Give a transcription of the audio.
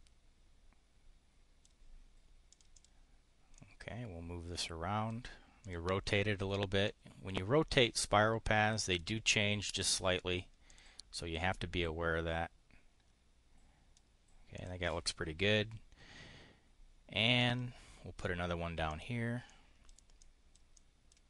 Okay, we'll move this around. We rotate it a little bit. When you rotate spiral paths, they do change just slightly, so you have to be aware of that. Okay, that looks pretty good. And we'll put another one down here.